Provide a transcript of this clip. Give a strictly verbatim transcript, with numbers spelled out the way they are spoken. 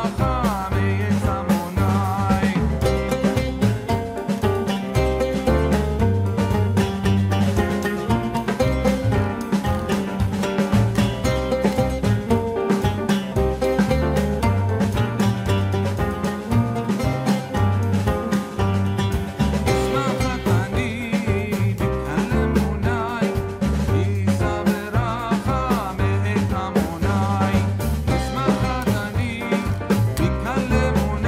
(no speech)